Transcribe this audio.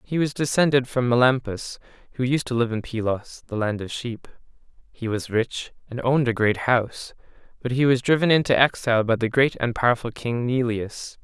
He was descended from Melampus, who used to live in Pylos, the land of sheep. He was rich and owned a great house, but he was driven into exile by the great and powerful king Neleus.